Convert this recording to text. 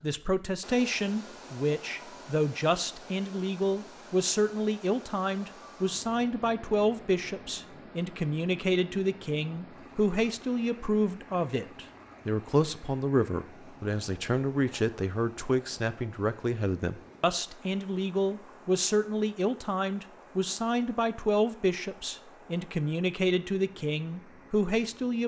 This protestation, which, though just and legal, was certainly ill-timed, was signed by 12 bishops and communicated to the king, who hastily approved of it. They were close upon the river, but as they turned to reach it, they heard twigs snapping directly ahead of them. Just and legal, was certainly ill-timed, was signed by 12 bishops and communicated to the king, who hastily